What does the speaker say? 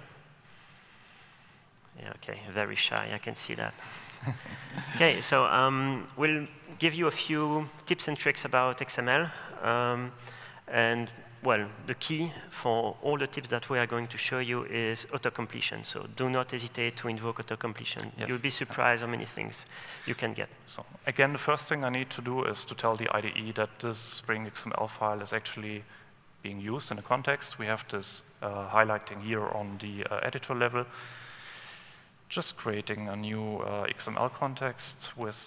Yeah, okay, very shy, I can see that. Okay, so we'll give you a few tips and tricks about XML. And, well, the key for all the tips that we are going to show you is auto-completion. So do not hesitate to invoke auto-completion. Yes. You'll be surprised how many things you can get. So again, the first thing I need to do is to tell the IDE that this Spring XML file is actually being used in a context. We have this highlighting here on the editor level. Just creating a new XML context with